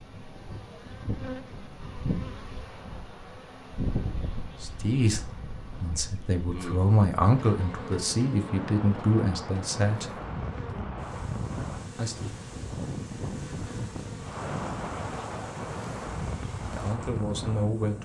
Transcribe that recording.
What's these? And said they would throw my uncle into the sea if he didn't do as they said. I see. The uncle was nowhere